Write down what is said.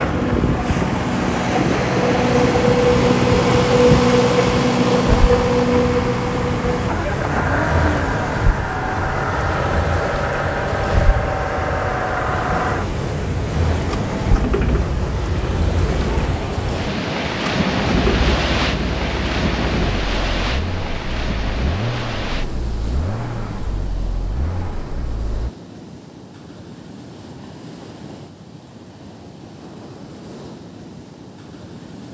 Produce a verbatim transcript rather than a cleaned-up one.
(no speech)